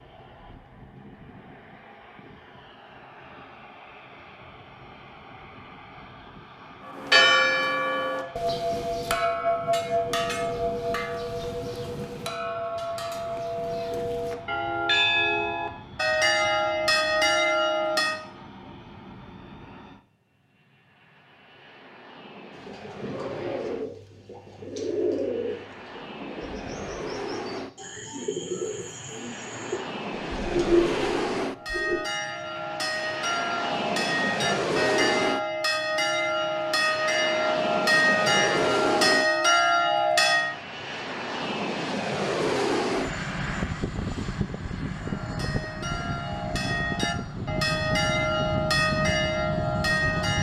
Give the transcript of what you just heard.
(no speech)